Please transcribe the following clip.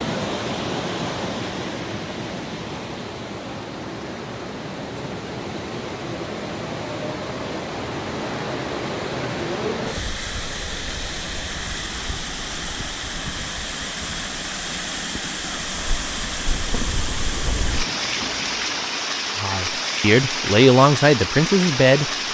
Beard lay alongside the princess's bed